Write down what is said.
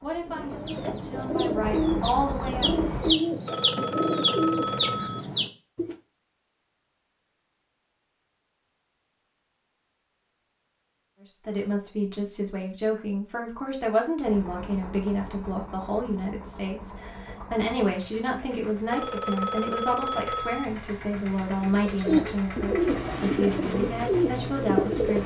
What if I insisted on my rights all the way up? That it must be just his way of joking, for of course there wasn't any volcano big enough to blow up the whole United States. And anyway, she did not think it was nice of him, and it was almost like swearing to say the Lord Almighty in that tone of voice. If he is really dead, such will doubtless prove